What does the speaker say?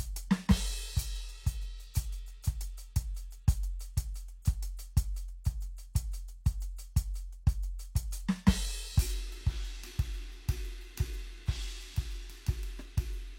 (no speech)